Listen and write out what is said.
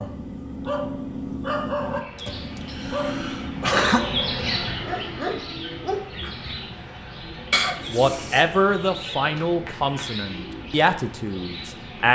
Whatever the final consonant, Beatitudes